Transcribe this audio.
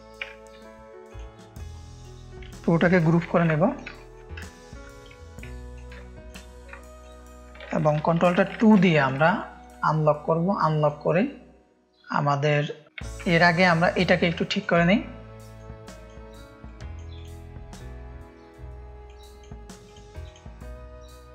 পুরোটাকে group করে নেব এবং কন্ট্রোলটা 2 দিয়ে আমরা আনলক করব। আনলক করে আমাদের এর আগে আমরা এটাকে একটু ঠিক করে নেই।